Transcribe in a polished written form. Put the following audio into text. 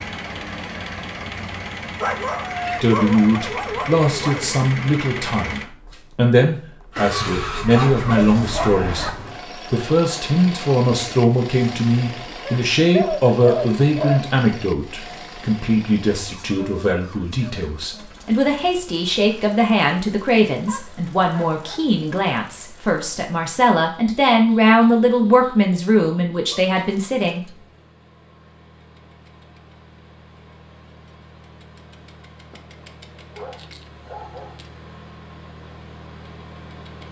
Derlude lasted some little time, and then, as with many of my longer stories, the first hint for Nostromo came to me in the shape of a vagrant anecdote, completely destitute of valuable details. And with a hasty shake of the hand to the Cravens, and one more keen glance, first at Marcella, and then round the little workman's room in which they had been sitting,